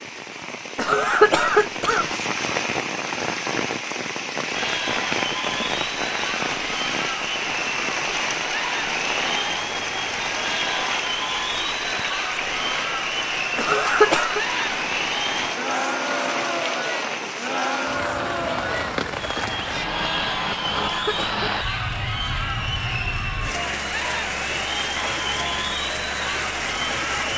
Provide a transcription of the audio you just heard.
(no speech)